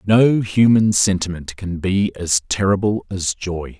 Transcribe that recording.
No human sentiment can be as terrible as joy.